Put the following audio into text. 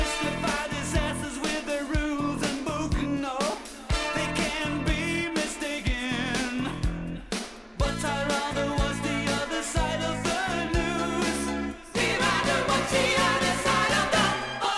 (no speech)